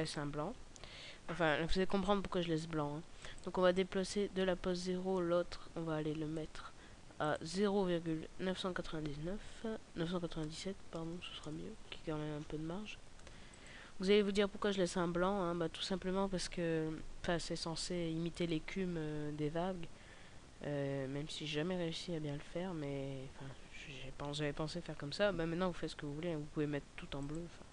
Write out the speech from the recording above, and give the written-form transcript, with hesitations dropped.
laisse un blanc. Enfin, vous allez comprendre pourquoi je laisse blanc. Hein. Donc on va déplacer de la pose 0, l'autre, on va aller le mettre à 0,997, pardon, ce sera mieux, qui a quand même un peu de marge. Vous allez vous dire pourquoi je laisse un blanc, hein, bah, tout simplement parce que c'est censé imiter l'écume des vagues, même si j'ai jamais réussi à bien le faire, mais j'avais pensé faire comme ça. Bah, maintenant vous faites ce que vous voulez, hein, vous pouvez mettre tout en bleu.